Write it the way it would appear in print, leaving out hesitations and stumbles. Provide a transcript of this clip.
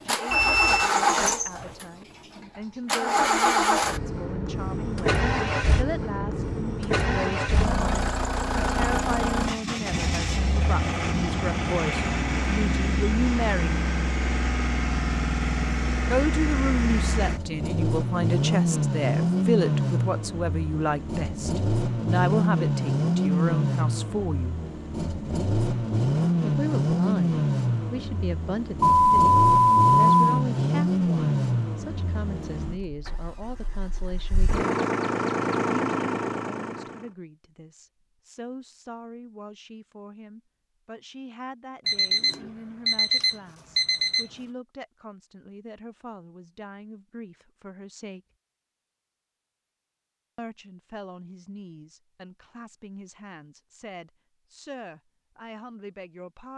appetite and conversed in a sensible and charming way, till at last the beast rose to her eyes, terrified her more than ever by saying abruptly in his gruff voice, "Beauty, will you marry me? Go to the room you slept in, and you will find a chest there. Fill it with whatsoever you like best, and I will have it taken to your own house for you." If we were blind, we should be abundantly fitting, but as we're only half blind, such comments as these are all the consolation we get. Almost had agreed to this. So sorry was she for him, but she had that day seen in her magic glass, which she looked at constantly, that her father was dying of grief for her sake. The merchant fell on his knees, and clasping his hands, said, "Sir, I humbly beg your pardon.